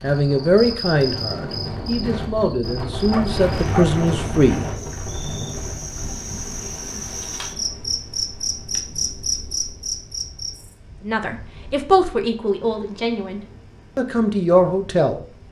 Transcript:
Having a very kind heart, he dismounted and soon set the prisoners free. Another, if both were equally old and genuine. I'll come to your hotel.